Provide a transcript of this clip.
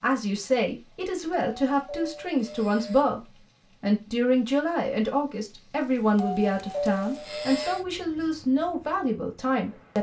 As you say, it is well to have 2 strings to one's bow. And during July and August, everyone will be out of town, and so we shall lose no valuable time.